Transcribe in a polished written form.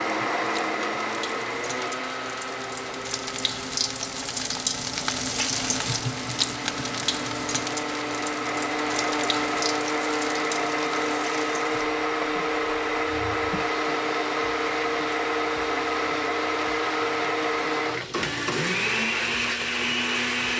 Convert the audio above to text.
(no speech)